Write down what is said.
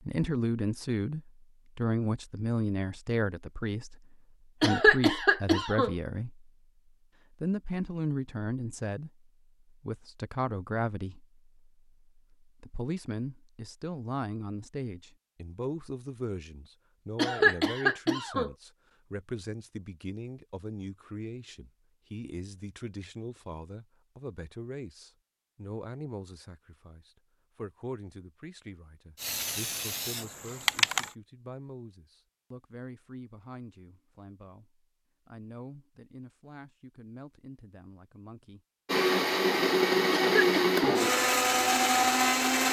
An interlude ensued, during which the millionaire stared at the priest, and the priest at his breviary. Then the pantaloon returned and said, with staccato gravity, "The policeman is still lying on the stage." In both of the versions, Noah, in a very true sense, represents the beginning of a new creation. He is the traditional father of a better race. No animals are sacrificed, for according to the priestly writer, this custom was first instituted by Moses. Look very free behind you, Flambeau. I know that in a flash you could melt into them like a monkey.